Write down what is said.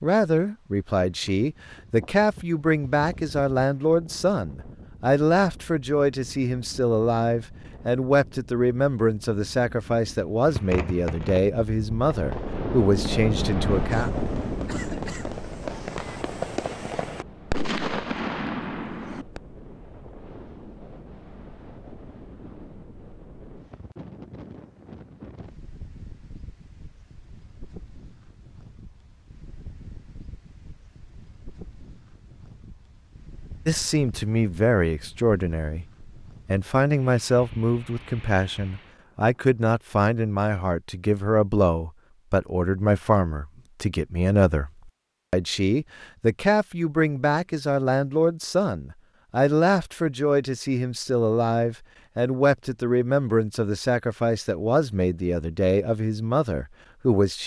"Rather," replied she, "the calf you bring back is our landlord's son. I laughed for joy to see him still alive, and wept at the remembrance of the sacrifice that was made the other day of his mother, who was changed into a cow." This seemed to me very extraordinary, and finding myself moved with compassion, I could not find in my heart to give her a blow, but ordered my farmer to get me another. Cried she, "The calf you bring back is our landlord's son. I laughed for joy to see him still alive, and wept at the remembrance of the sacrifice that was made the other day of his mother, who was